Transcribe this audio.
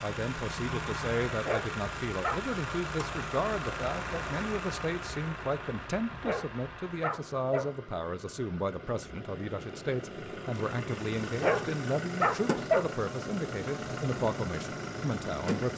I then proceeded to say that I did not feel at liberty to disregard the fact that many of the states seemed quite content to submit to the exercise of the powers assumed by the President of the United States, and were actively engaged in levying troops for the purpose indicated in the proclamation from a town where